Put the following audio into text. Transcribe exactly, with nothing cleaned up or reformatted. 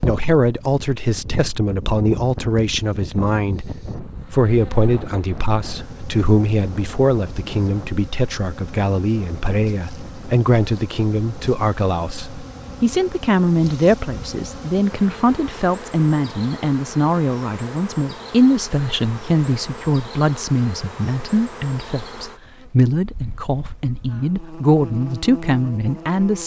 Now Herod altered his testament upon the alteration of his mind, for he appointed Antipas, to whom he had before left the kingdom, to be tetrarch of Galilee and Perea, and granted the kingdom to Archelaus. He sent the cameramen to their places, then confronted Phelps and Manton and the scenario writer once more. In this fashion, Kennedy secured blood smears of Manton and Phelps, Millard and Koff and Enid, Gordon, the two cameramen, and a